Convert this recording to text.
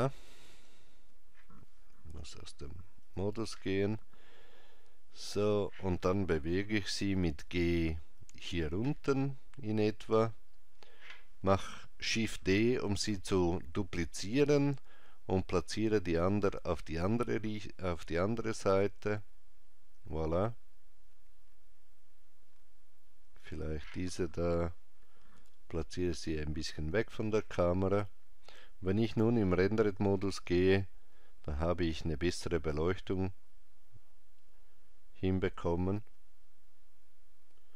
Muss aus dem Modus gehen. So, und dann bewege ich sie mit G hier unten in etwa. Mache Shift D, um sie zu duplizieren, und platziere die andere auf die andere Seite. Voilà. Vielleicht diese da, platziere sie ein bisschen weg von der Kamera. Wenn ich nun im Rendered-Modus gehe, dann habe ich eine bessere Beleuchtung hinbekommen.